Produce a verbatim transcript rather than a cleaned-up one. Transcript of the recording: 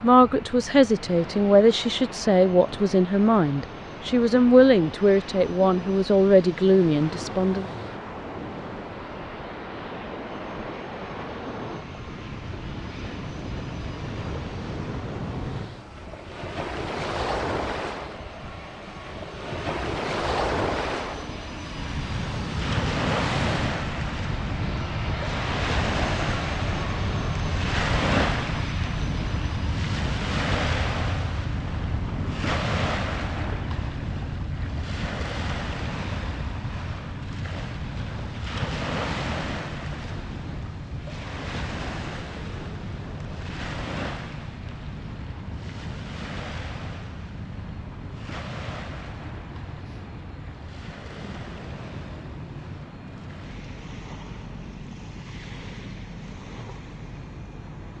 Margaret was hesitating whether she should say what was in her mind. She was unwilling to irritate one who was already gloomy and despondent.